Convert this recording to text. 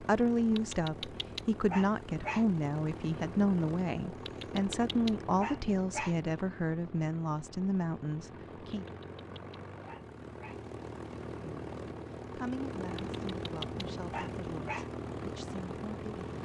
Utterly used up, he could not get home now if he had known the way, and suddenly all the tales he had ever heard of men lost in the mountains came. Coming at last to the welcome shelter of the woods, which seemed more beautiful